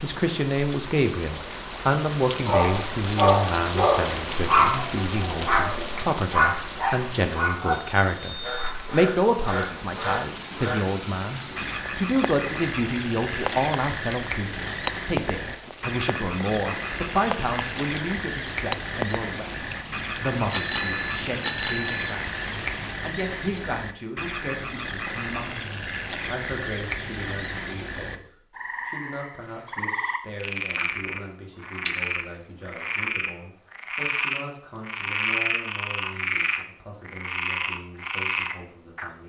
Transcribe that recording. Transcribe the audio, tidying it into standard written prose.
His Christian name was Gabriel, and on working days he was a young man of demonstrating, easy motion, proper dress, and generally good character. Make no apologies, my child, said the old man. To do good is a duty we owe to all our fellow creatures. Take this. I wish it were more, but £5 will relieve your distress and your rest. The modesty sheds through the gratitude, and yet his gratitude will spread to you nothing. As for Grace, she did not be told. She did not perhaps wish staring down to unambitiously devoted like a job with the bone, but she was conscious of more and more reasons for the possibility of being the social hope of the family.